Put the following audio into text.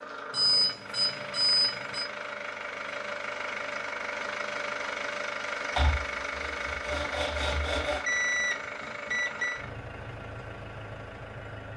(no speech)